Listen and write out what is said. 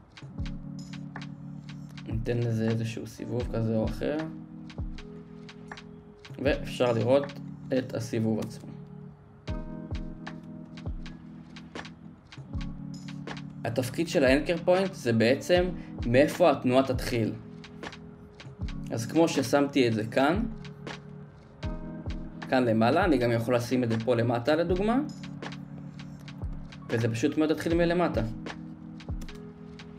ניתן לזה איזשהו סיבוב כזה או אחר. ואפשר לראות את הסיבוב עצמו. התפקיד של האנקר פוינט זה בעצם מאיפה התנועה תתחיל. אז כמו ששמתי את זה כאן למעלה, אני גם יכול לשים את זה פה למטה לדוגמה, וזה פשוט מאוד תתחיל מלמטה.